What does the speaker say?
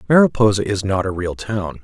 Mariposa is not a real town.